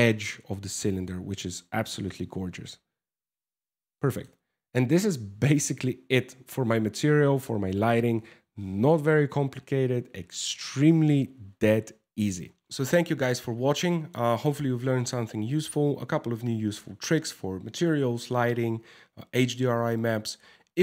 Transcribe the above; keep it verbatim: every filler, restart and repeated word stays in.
edge of the cylinder, which is absolutely gorgeous. Perfect. And this is basically it for my material, for my lighting. Not very complicated, extremely dead easy. So thank you guys for watching. Uh, hopefully you've learned something useful, a couple of new useful tricks for materials, lighting, uh, H D R I maps.